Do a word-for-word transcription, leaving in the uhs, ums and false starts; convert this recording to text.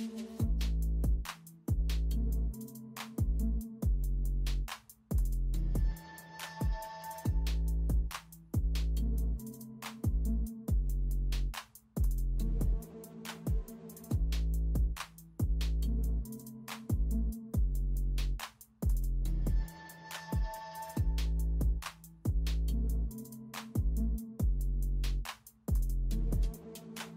(no speech)